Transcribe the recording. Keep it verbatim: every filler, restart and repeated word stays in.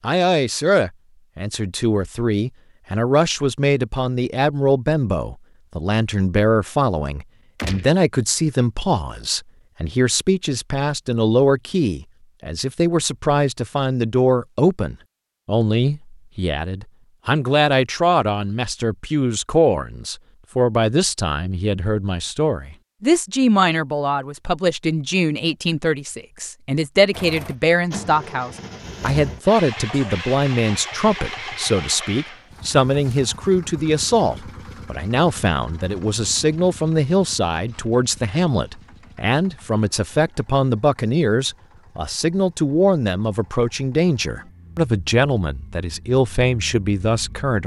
"Aye, aye, sir," answered two or three, and a rush was made upon the Admiral Benbow, the lantern-bearer following, and then I could see them pause, and hear speeches passed in a lower key, as if they were surprised to find the door open. "Only," he added, "I'm glad I trod on Master Pugh's corns," for by this time he had heard my story. This G minor ballade was published in June eighteen thirty-six and is dedicated to Baron Stockhausen. I had thought it to be the blind man's trumpet, so to speak, summoning his crew to the assault, but I now found that it was a signal from the hillside towards the hamlet, and, from its effect upon the buccaneers, a signal to warn them of approaching danger. Of a gentleman that his ill fame should be thus current